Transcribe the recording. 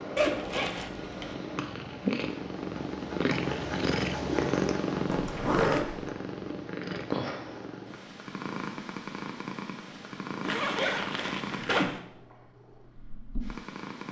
(no speech)